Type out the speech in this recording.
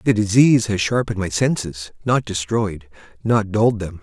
The disease has sharpened my senses, not destroyed, not dulled them.